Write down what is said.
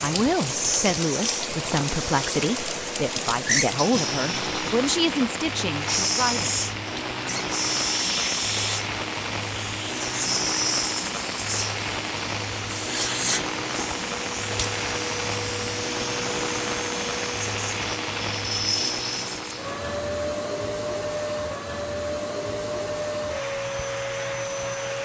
"I will," said Louis, with some perplexity, "if I can get hold of her." "When she isn't stitching, she's writing."